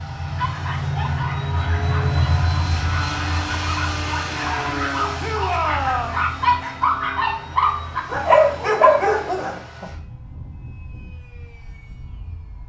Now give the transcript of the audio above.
(no speech)